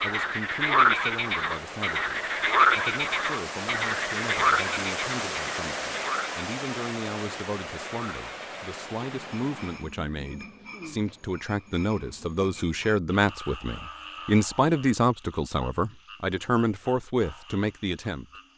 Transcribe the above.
I was continually surrounded by the savages. I could not stir from one house to another without being attended by some of them, and even during the hours devoted to slumber, the slightest movement which I made seemed to attract the notice of those who shared the mats with me. In spite of these obstacles, however, I determined forthwith to make the attempt.